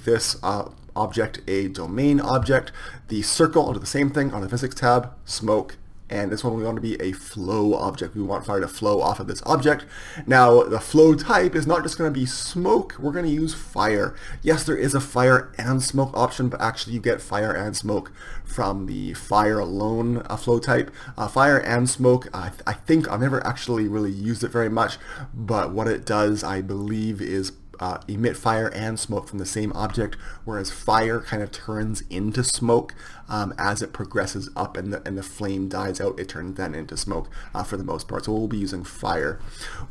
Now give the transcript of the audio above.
this object a domain object. The circle, I'll do the same thing on the physics tab, smoke, and this one we want to be a flow object. We want fire to flow off of this object. Now the flow type is not just going to be smoke, we're going to use fire. Yes, there is a fire and smoke option, but actually you get fire and smoke from the fire alone flow type. Fire and smoke, I think I've never actually really used it very much, but what it does, I believe, is emit fire and smoke from the same object, whereas fire kind of turns into smoke as it progresses up and the flame dies out. It turns then into smoke for the most part. So we'll be using fire.